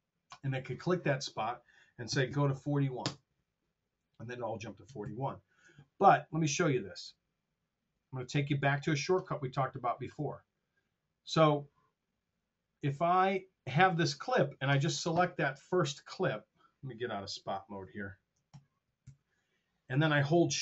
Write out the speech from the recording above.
And I could click that spot and say, go to 41. And then I'll jump to 41. But let me show you this. I'm going to take you back to a shortcut we talked about before. So if I have this clip and I just select that first clip, let me get out of spot mode here. And then I hold